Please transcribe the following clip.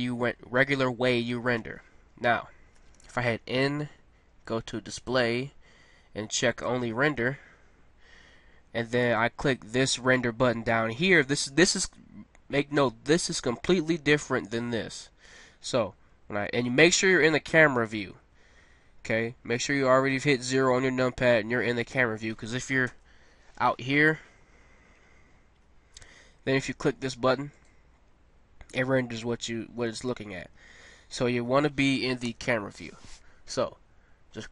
way you render. Now, if I hit N, go to display, and check only render, and then I click this render button down here, this is completely different than this. So and you make sure you're in the camera view. Okay, make sure you already hit 0 on your numpad and you're in the camera view, because if you're out here, then if you click this button, it renders what it's looking at. So you want to be in the camera view. So just